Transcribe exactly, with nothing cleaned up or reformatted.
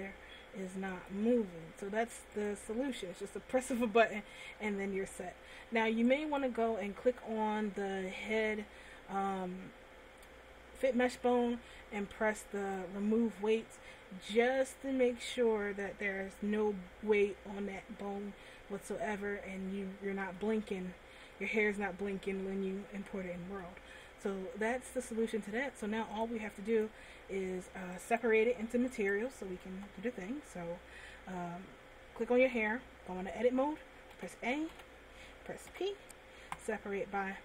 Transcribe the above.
is not moving. So that's the solution. It's just a press of a button and then you're set. Now you may want to go and click on the head um, fit mesh bone and press the remove weights just to make sure that there's no weight on that bone whatsoever, and you, you're not blinking, your hair's not blinking when you import it in World. So that's the solution to that. So now all we have to do is uh, separate it into materials so we can do the thing. So um, click on your hair, go into edit mode, press A, press P, separate by